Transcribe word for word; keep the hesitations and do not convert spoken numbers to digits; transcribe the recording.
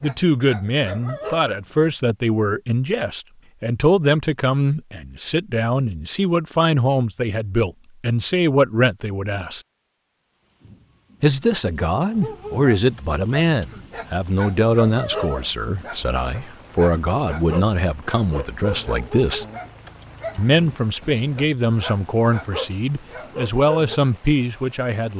The two good men thought at first that they were in jest, and told them to come and sit down and see what fine homes they had built, and say what rent they would ask. "Is this a god, or is it but a man?" "Have no doubt on that score, sir," said I, "for a god would not have come with a dress like this." Men from Spain gave them some corn for seed, as well as some peas which I had